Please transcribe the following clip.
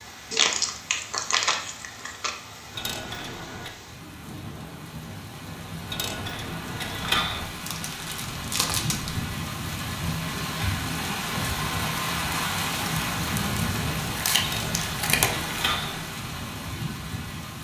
(no speech)